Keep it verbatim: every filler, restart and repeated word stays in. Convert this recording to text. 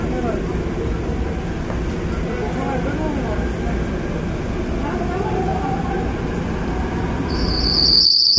(no speech)